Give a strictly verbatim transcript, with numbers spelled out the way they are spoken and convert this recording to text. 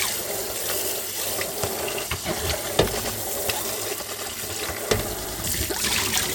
(no speech)